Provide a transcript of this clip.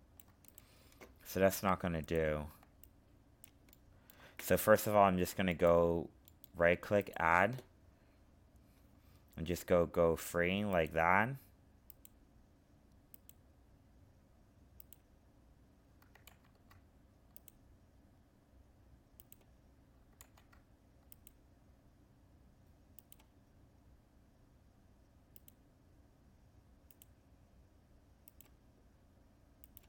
So that's not going to do. So first of all, I'm just going to go right click add. And just go free like that.